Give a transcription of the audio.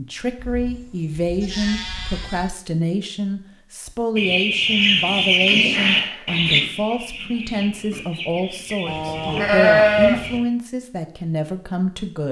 trickery, evasion, procrastination, spoliation, botheration, under false pretenses of all sorts. There are influences that can never come to good.